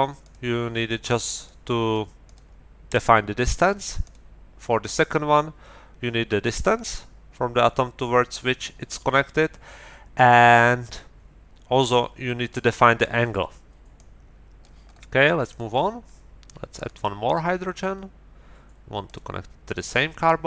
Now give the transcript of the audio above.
you needed just to define the distance. For the second one, you need the distance from the atom towards which it's connected, and also you need to define the angle. Okay, let's move on. Let's add one more hydrogen. We want to connect to the same carbon.